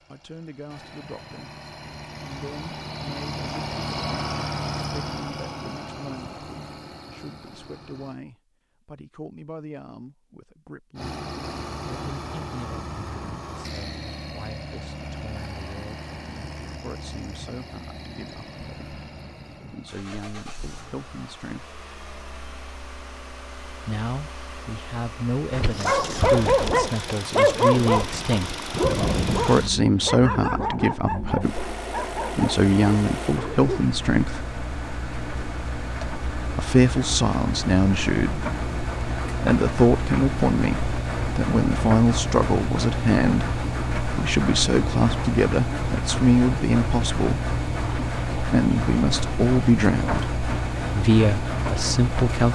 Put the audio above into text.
I turned the gas to the bottom and then expecting that the next moment we should be swept away, but he caught me by the arm with a grip like why a person torn the world, for it seems so hard to give up and so young and full of health and strength. Now we have no evidence to prove that Snuffles is really extinct. For it seems so hard to give up hope, and so young and full of health and strength. A fearful silence now ensued, and the thought came upon me that when the final struggle was at hand, we should be so clasped together that swimming would be impossible, and we must all be drowned. Via a simple calculation,